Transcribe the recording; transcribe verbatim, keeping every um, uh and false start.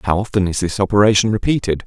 How often is this operation repeated?